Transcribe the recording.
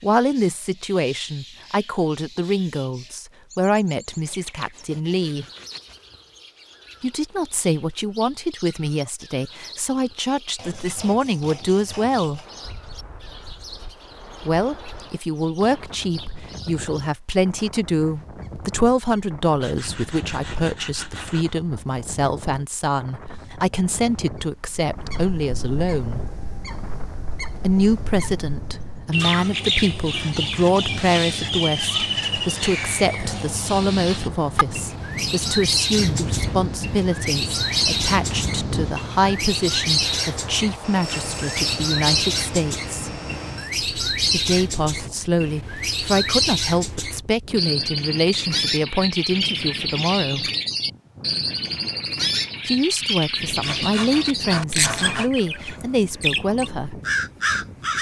While in this situation, I called at the Ringolds, where I met Mrs. Captain Lee. "You did not say what you wanted with me yesterday, so I judged that this morning would do as well." "Well, if you will work cheap, you shall have plenty to do." The $1,200 with which I purchased the freedom of myself and son, I consented to accept only as a loan. A new president, a man of the people from the broad prairies of the West, was to accept the solemn oath of office, was to assume the responsibilities attached to the high position of Chief Magistrate of the United States. The day passed slowly, for I could not help but speculate in relation to the appointed interview for the morrow. She used to work for some of my lady friends in St. Louis, and they spoke well of her.